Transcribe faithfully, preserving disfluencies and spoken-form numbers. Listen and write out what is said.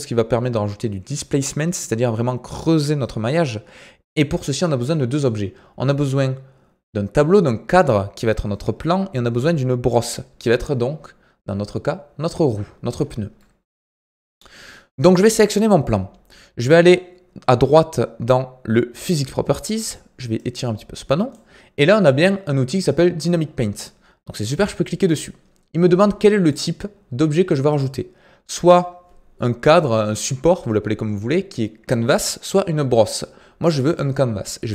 ce qui va permettre de rajouter du displacement, c'est-à-dire vraiment creuser notre maillage. Et pour ceci, on a besoin de deux objets. On a besoin d'un tableau, d'un cadre qui va être notre plan, et on a besoin d'une brosse qui va être donc, dans notre cas, notre roue, notre pneu. Donc je vais sélectionner mon plan. Je vais aller à droite dans le Physics Properties, je vais étirer un petit peu ce panneau, et là on a bien un outil qui s'appelle Dynamic Paint. Donc c'est super, je peux cliquer dessus. Il me demande quel est le type d'objet que je vais rajouter. Soit un cadre, un support, vous l'appelez comme vous voulez, qui est canvas, soit une brosse. Moi je veux un canvas.